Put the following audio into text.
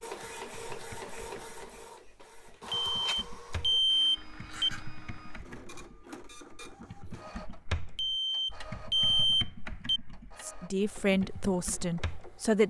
Dear friend Thorsten, so that